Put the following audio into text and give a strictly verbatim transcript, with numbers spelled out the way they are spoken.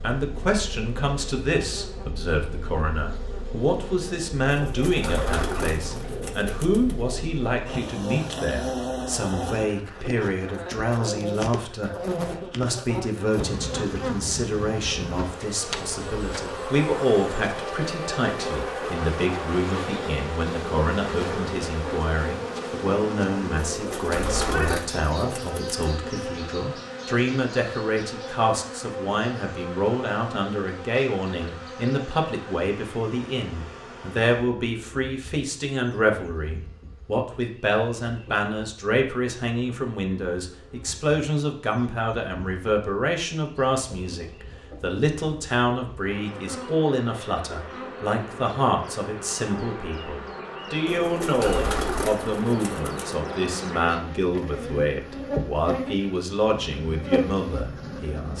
"And the question comes to this," observed the coroner. "What was this man doing at that place, and who was he likely to meet there?" "Some vague period of drowsy laughter must be devoted to the consideration of this possibility." We were all packed pretty tightly in the big room of the inn when the coroner opened his inquiry. The well-known massive grey square tower of its old cathedral. Dreamer-decorated casks of wine had been rolled out under a gay awning in the public way before the inn. There will be free feasting and revelry, what with bells and banners, draperies hanging from windows, explosions of gunpowder and reverberation of brass music. The little town of Brieg is all in a flutter, like the hearts of its simple people. "Do you know of the movements of this man Gilverthwaite while he was lodging with your mother?" he asked.